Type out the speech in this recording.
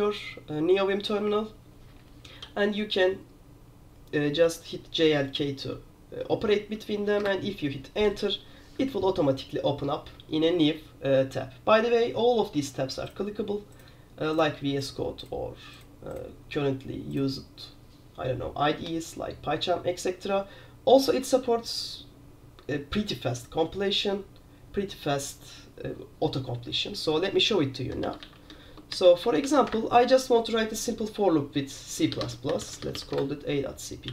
your NeoVim terminal, and you can just hit JLK to operate between them, and if you hit enter, it will automatically open up in a new tab. By the way, all of these tabs are clickable, like VS Code or currently used, I don't know, IDEs like PyCharm, etc. Also, it supports pretty fast compilation, pretty fast auto-completion. So let me show it to you now. So for example, I just want to write a simple for loop with C++. Let's call it a.cpp.